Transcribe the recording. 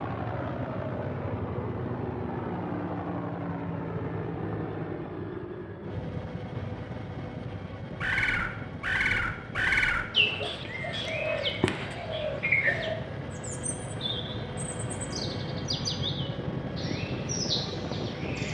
(no speech)